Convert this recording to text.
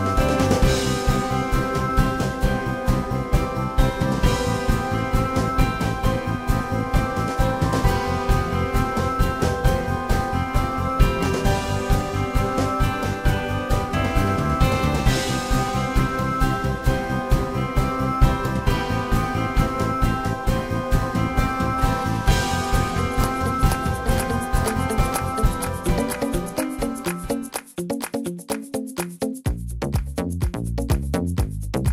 (no speech)